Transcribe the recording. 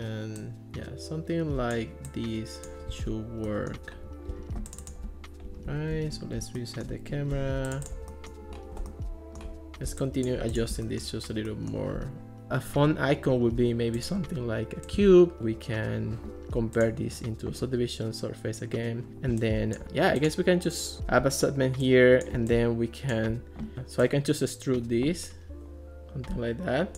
And yeah, something like this should work. Alright, so let's reset the camera. Let's continue adjusting this just a little more. A fun icon would be maybe something like a cube. We can convert this into a subdivision surface again. And then, yeah, I guess we can just have a segment here, and then we can, so I can just extrude this, something like that.